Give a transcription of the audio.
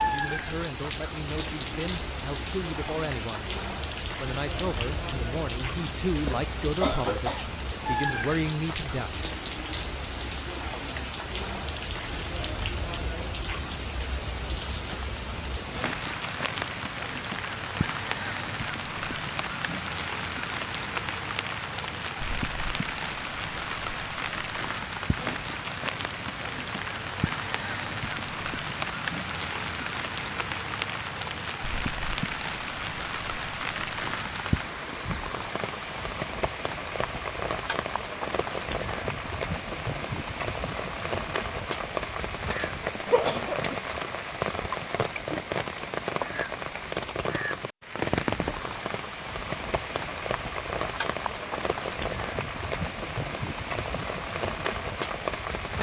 You miss her and don't let me know she's been, I'll kill you before anyone." When the night's over, in the morning, he too, like Fyodor Pavlovitch, begins worrying me to death.